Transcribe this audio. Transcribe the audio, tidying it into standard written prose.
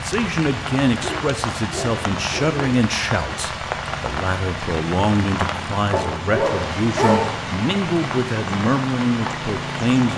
Sensation again expresses itself in shuddering and shouts, the latter prolonged into cries of retribution, mingled with that murmuring which proclaims